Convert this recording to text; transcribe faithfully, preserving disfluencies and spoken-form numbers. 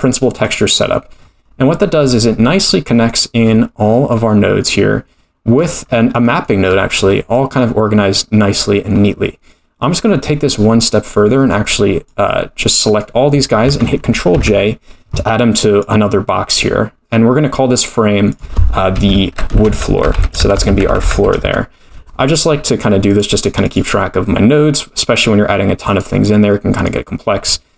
Principled Texture Setup. And what that does is it nicely connects in all of our nodes here with an, a mapping node, actually, all kind of organized nicely and neatly. I'm just going to take this one step further and actually uh, just select all these guys and hit Control J to add them to another box here. And we're going to call this frame uh, the wood floor. So that's going to be our floor there. I just like to kind of do this just to kind of keep track of my nodes, especially when you're adding a ton of things in there. It can kind of get complex.